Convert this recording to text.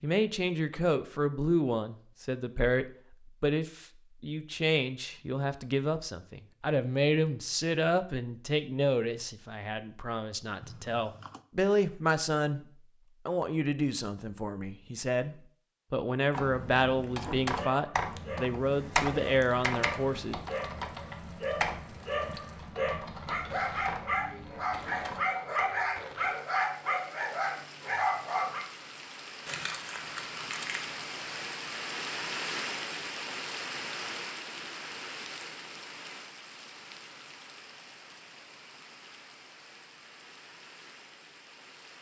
"You may change your coat for a blue one," said the parrot, "but if you change you'll have to give up something." I'd have made him sit up and take notice if I hadn't promised not to tell. "Billy, my son, I want you to do something for me," he said. But whenever a battle was being fought, they rode through the air on their horses.